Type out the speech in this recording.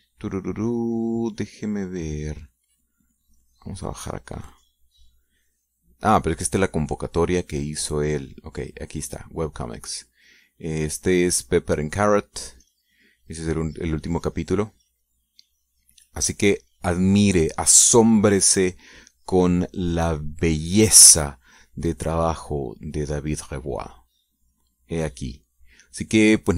Déjeme ver. Vamos a bajar acá. Pero es que esta es la convocatoria que hizo él. Ok, aquí está, webcomics. Este es Pepper and Carrot. Ese es el último capítulo. Así que admire, asómbrese con la belleza de trabajo de David Rebois. He aquí. Así que, pues